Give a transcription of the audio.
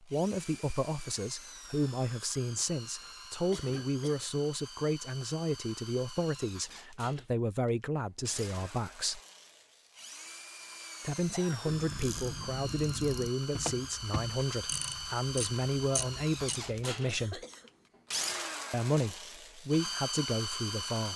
One of the upper officers, whom I have seen since, told me we were a source of great anxiety to the authorities, and they were very glad to see our backs. 1,700 people crowded into a room that seats 900, and as many were unable to gain admission. Their money. We had to go through the farm.